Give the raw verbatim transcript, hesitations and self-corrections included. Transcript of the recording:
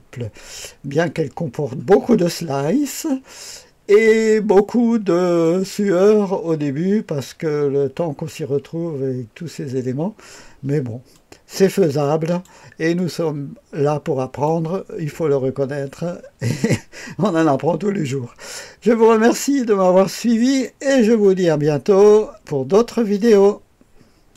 bien qu'elle comporte beaucoup de slices et beaucoup de sueur au début, parce que le temps qu'on s'y retrouve avec tous ces éléments, mais bon, c'est faisable, et nous sommes là pour apprendre, il faut le reconnaître, et on en apprend tous les jours. Je vous remercie de m'avoir suivi, et je vous dis à bientôt pour d'autres vidéos.